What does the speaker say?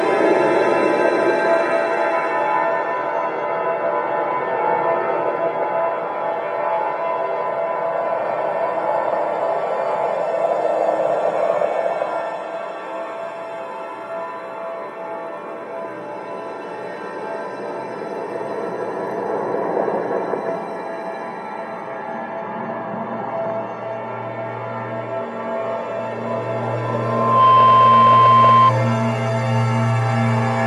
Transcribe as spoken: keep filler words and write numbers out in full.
(no speech)